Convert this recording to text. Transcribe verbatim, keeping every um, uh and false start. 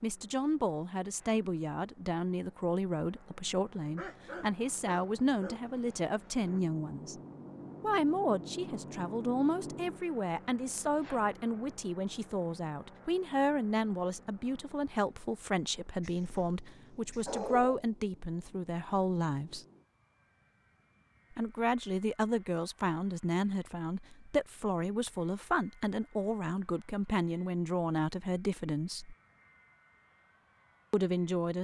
Mister John Ball had a stable yard down near the Crawley Road up a short lane, and his sow was known to have a litter of ten young ones. Why, Maud, she has travelled almost everywhere and is so bright and witty when she thaws out. Between her and Nan Wallace a beautiful and helpful friendship had been formed, which was to grow and deepen through their whole lives. And gradually the other girls found, as Nan had found, that Florrie was full of fun and an all-round good companion when drawn out of her diffidence. Would have enjoyed